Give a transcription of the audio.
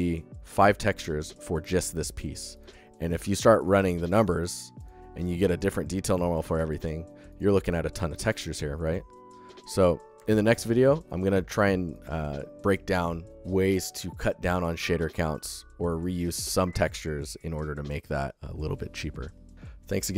5 textures for just this piece. And if you start running the numbers and you get a different detail normal for everything, you're looking at a ton of textures here, right? So in the next video, I'm going to try and break down ways to cut down on shader counts or reuse some textures in order to make that a little bit cheaper. Thanks again.